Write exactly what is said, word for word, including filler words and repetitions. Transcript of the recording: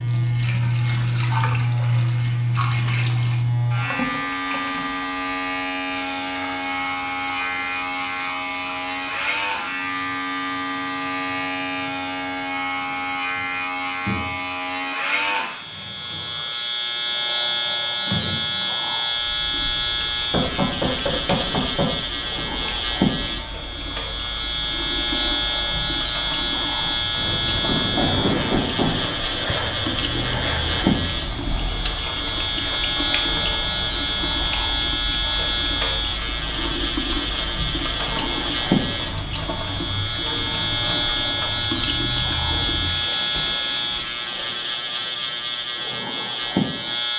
(no speech)